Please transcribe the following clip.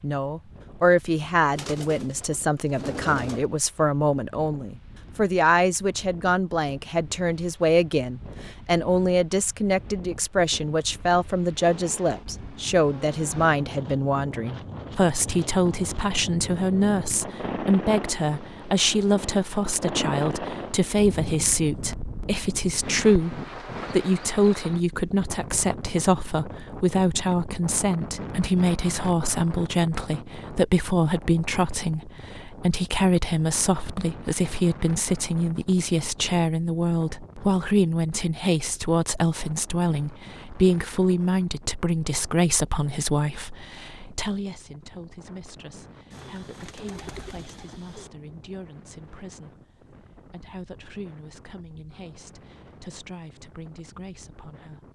No, or if he had been witness to something of the kind, it was for a moment only. For the eyes which had gone blank had turned his way again, and only a disconnected expression which fell from the judge's lips showed that his mind had been wandering. First he told his passion to her nurse, and begged her, as she loved her foster child, to favour his suit. If it is true that you told him you could not accept his offer without our consent, and he made his horse amble gently, that before had been trotting, and he carried him as softly as if he had been sitting in the easiest chair in the world, while Hryne went in haste towards Elphin's dwelling, being fully minded to bring disgrace upon his wife. Taliesin told his mistress how that the king had placed his master in durance in prison, and how that Hryne was coming in haste to strive to bring disgrace upon her.